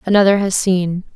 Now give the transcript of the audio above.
Another has seen